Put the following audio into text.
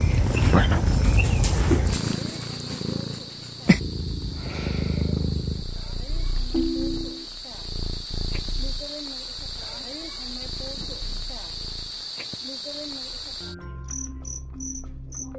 Bueno.